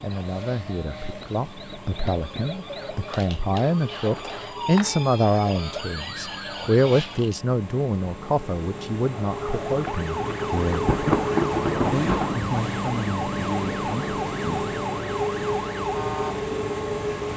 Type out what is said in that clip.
and another he had a picklock, a pelican, a crampion, a crook, and some other iron terms, wherewith there was no door nor coffer which he would not prick open thereat. Then as I come in the year 18,